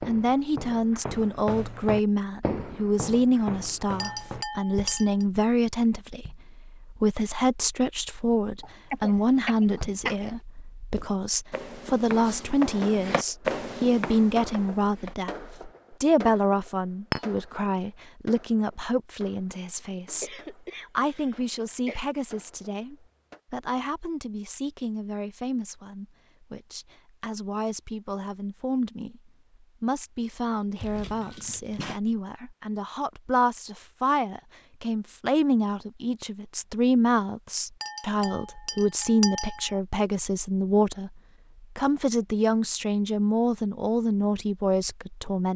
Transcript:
And then he turned to an old grey man who was leaning on a staff and listening very attentively, with his head stretched forward and one hand at his ear, because for the last 20 years he had been getting rather deaf. "Dear Bellerophon," he would cry, looking up hopefully into his face, "I think we shall see Pegasus to-day. But I happen to be seeking a very famous one, which, as wise people have informed me, must be found hereabouts, if anywhere." And a hot blast of fire came flaming out of each of its 3 mouths. The child, who had seen the picture of Pegasus in the water, comforted the young stranger more than all the naughty boys could torment